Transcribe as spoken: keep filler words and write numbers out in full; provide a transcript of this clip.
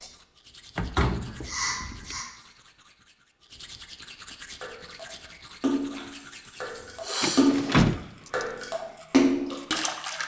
(no speech)